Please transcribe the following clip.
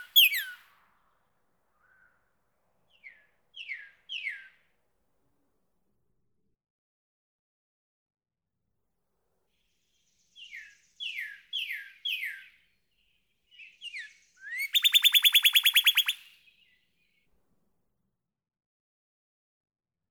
(no speech)